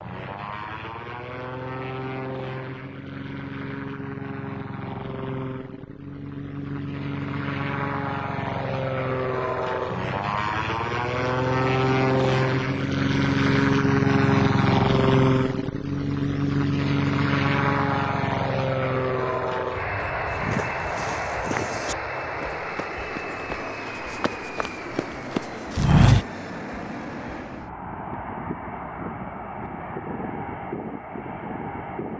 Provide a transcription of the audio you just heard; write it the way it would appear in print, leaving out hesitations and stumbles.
(no speech)